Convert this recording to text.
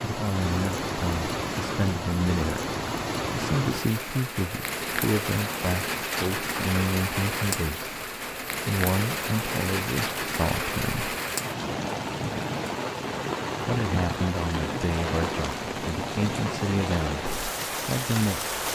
to spend a minute. It's time to see two different fast both and intention in one entirely solitary. What had happened on that day of our jump in the ancient city of Aaron had been that